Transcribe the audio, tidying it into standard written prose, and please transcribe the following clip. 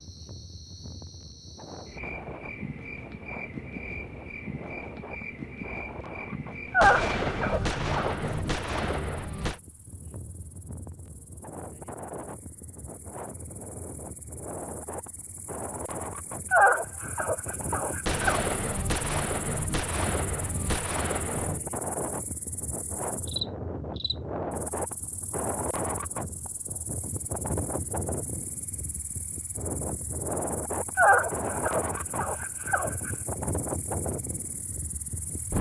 (no speech)